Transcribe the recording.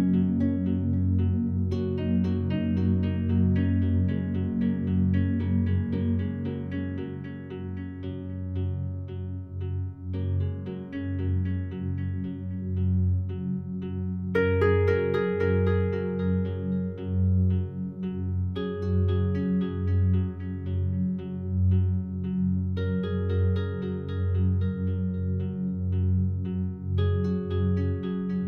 (no speech)